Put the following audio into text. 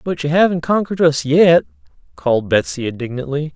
"But you haven't conquered us yet," called Betsy indignantly.